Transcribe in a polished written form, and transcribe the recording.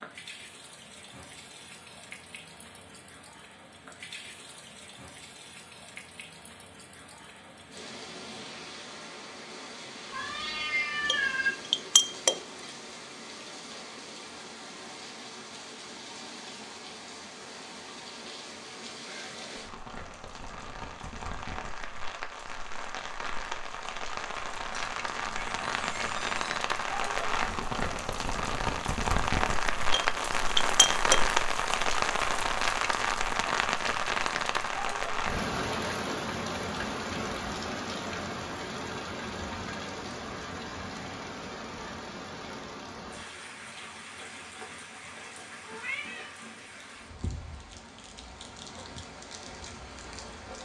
(no speech)